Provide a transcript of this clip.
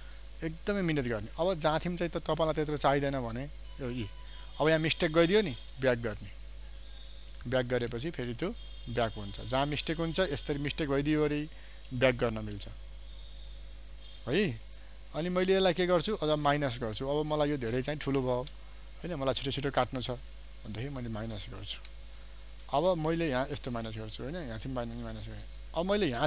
एकदमै मिहिनेत गर्ने अब जाँथ्यौं चाहिँ त तपाईलाई त्यत्रो चाहिदैन भने यो अब यहाँ मिस्टेक गइदियो नि ब्याक गर्ने ब्याक गरेपछि फेरि त्यो ब्याक हुन्छ जहाँ मिस्टेक हुन्छ यसरी मिस्टेक भइदियो रे ब्याक गर्न मिल्छ है अनि मैले यसलाई के गर्छु अझ माइनस गर्छु अब मलाई यो धेरै चाहिँ ठुलो भयो हैन मलाई छिटो छिटो काट्नु छ भन्दै मैले माइनस गर्छु अब मैले यहाँ यस्तो माइनस गर्छु हैन यहाँ चाहिँ माइनस गरेँ अब मैले यहाँ